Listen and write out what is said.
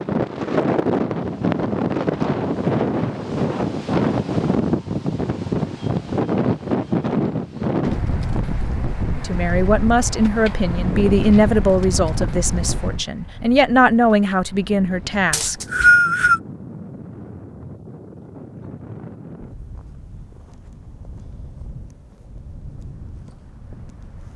To Mary what must, in her opinion, be the inevitable result of this misfortune, and yet not knowing how to begin her task.